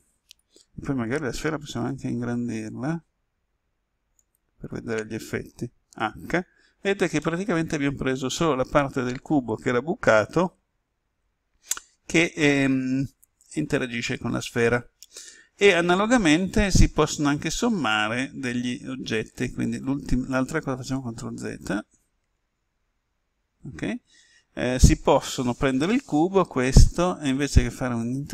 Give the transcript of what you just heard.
E poi magari la sfera possiamo anche ingrandirla per vedere gli effetti. H. Vedete che praticamente abbiamo preso solo la parte del cubo che era bucato che interagisce con la sfera. E analogamente si possono anche sommare degli oggetti, quindi l'altra cosa facciamo CTRL Z. Ok? Si possono prendere il cubo, questo, e invece che fare un